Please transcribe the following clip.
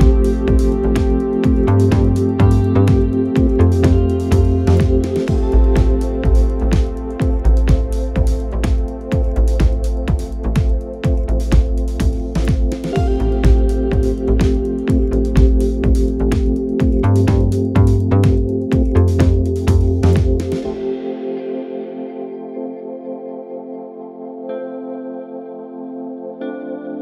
(no speech)